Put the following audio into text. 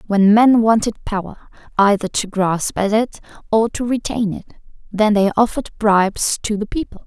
When men wanted power, either to grasp at it or to retain it, then they offered bribes to the people.